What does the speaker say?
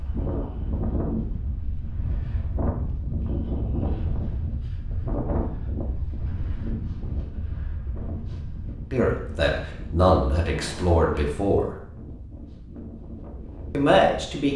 That none had explored before. Emerged to be